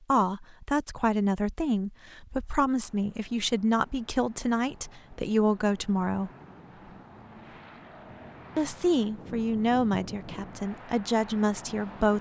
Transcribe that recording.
"Ah, that's quite another thing. But promise me, if you should not be killed tonight, that you will go tomorrow." "We'll see, for you know, my dear captain, a judge must hear both